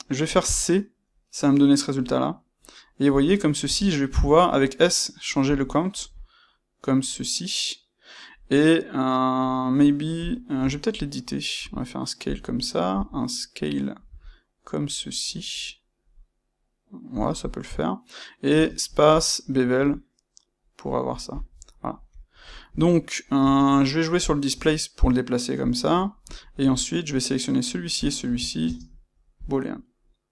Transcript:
je vais faire C, ça va me donner ce résultat-là. Et vous voyez, comme ceci, je vais pouvoir, avec S, changer le count, comme ceci. Et je vais peut-être l'éditer. On va faire un scale comme ça, un scale comme ceci. Voilà, ça peut le faire. Et space, bevel, pour avoir ça. Voilà. Donc, je vais jouer sur le displace pour le déplacer comme ça. Et ensuite, je vais sélectionner celui-ci et celui-ci, boolean.